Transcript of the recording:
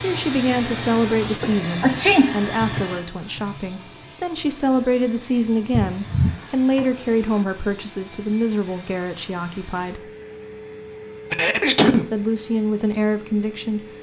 Here she began to celebrate the season, and afterwards went shopping. Then she celebrated the season again, and later carried home her purchases to the miserable garret she occupied, said Lucien with an air of conviction.